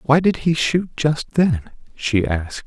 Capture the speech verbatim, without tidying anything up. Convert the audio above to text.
"Why did he shoot just then?" she asked.